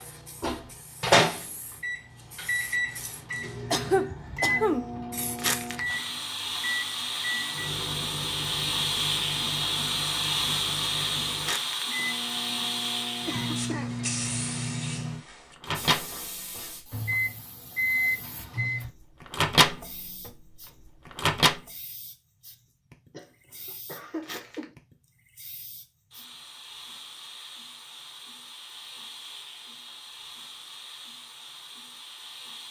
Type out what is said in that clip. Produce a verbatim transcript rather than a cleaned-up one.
(no speech)